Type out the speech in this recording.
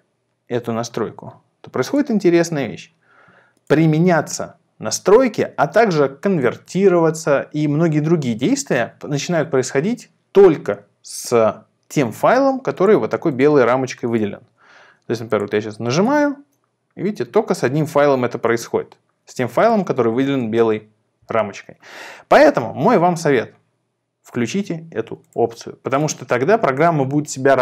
эту настройку, то происходит интересная вещь. Применяться настройки, а также конвертироваться и многие другие действия начинают происходить только с тем файлом, который вот такой белой рамочкой выделен. То есть, например, вот я сейчас нажимаю, и видите, только с одним файлом это происходит. С тем файлом, который выделен белой рамочкой. Поэтому мой вам совет. Включите эту опцию, потому что тогда программа будет себя